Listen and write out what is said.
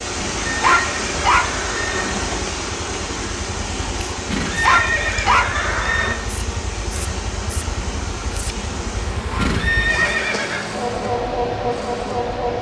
(no speech)